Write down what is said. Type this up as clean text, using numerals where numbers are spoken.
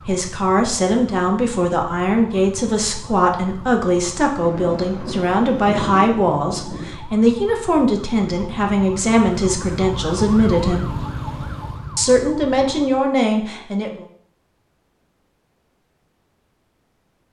His car set him down before the iron gates of a squat and ugly stucco building surrounded by high walls, and the uniformed attendant, having examined his credentials, admitted him. Certain to mention your name, and it will